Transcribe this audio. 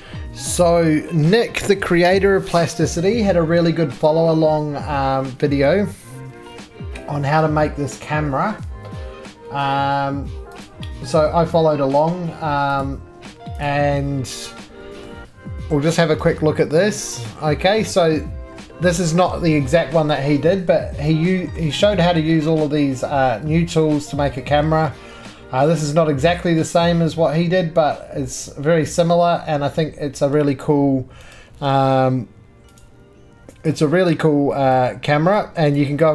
So Nick, the creator of Plasticity, had a really good follow along video on how to make this camera. So I followed along and we'll just have a quick look at this. Okay, so this is not the exact one that he did, but he showed how to use all of these new tools to make a camera. This is not exactly the same as what he did, but it's very similar, and I think it's a really cool camera, and you can go